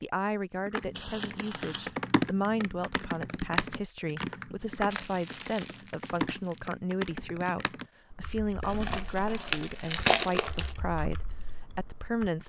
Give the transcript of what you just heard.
The eye regarded its present usage, the mind dwelt upon its past history, with a satisfied sense of functional continuity throughout, a feeling almost of gratitude and quite of pride, at the permanence